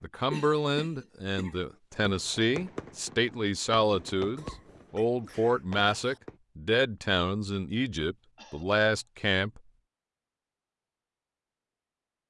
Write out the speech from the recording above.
The Cumberland and the Tennessee, stately solitudes, old Fort Massac, dead towns in Egypt, the last camp,